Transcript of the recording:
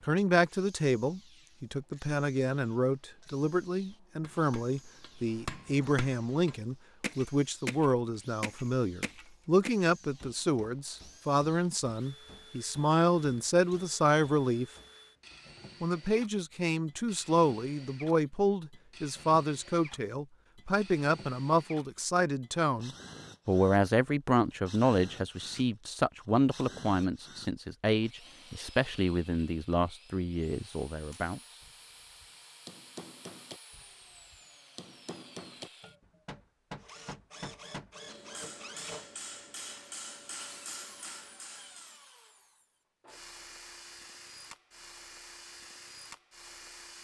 Turning back to the table, he took the pen again and wrote deliberately and firmly the Abraham Lincoln with which the world is now familiar. Looking up at the Sewards, father and son, he smiled and said with a sigh of relief, when the pages came too slowly, the boy pulled his father's coattail, piping up in a muffled, excited tone, "For whereas every branch of knowledge has received such wonderful acquirements since his age, especially within these last 3 years or thereabouts."